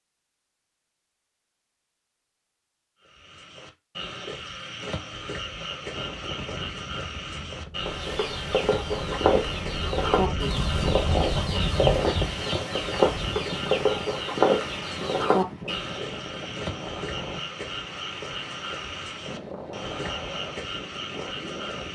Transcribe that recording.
(no speech)